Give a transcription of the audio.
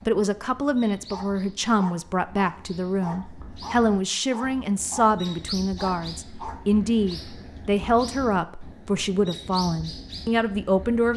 but it was a couple of minutes before her chum was brought back to the room. Helen was shivering and sobbing between the guards. Indeed, they held her up, for she would have fallen. Out of the open door